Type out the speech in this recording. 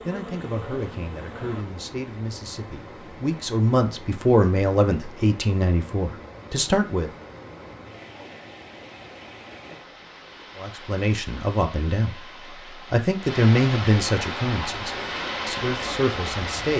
Then I think of a hurricane that occurred in the state of Mississippi weeks or months before May 11th, 1894. To start with, explanation of up and down. I think that there may have been such occurrences. The Earth's surface and state